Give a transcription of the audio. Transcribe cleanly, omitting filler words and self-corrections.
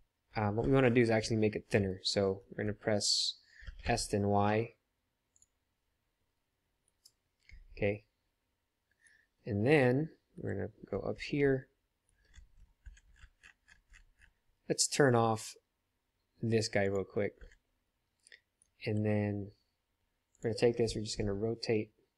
what we want to do is actually make it thinner. So we're going to press S then Y. Okay. And then we're going to go up here. Let's turn off this guy real quick. And then we're going to take this, we're just going to rotate